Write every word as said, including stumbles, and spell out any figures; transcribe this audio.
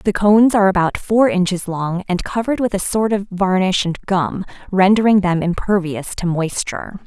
The cones are about four inches long and covered with a sort of varnish and gum, rendering them impervious to moisture.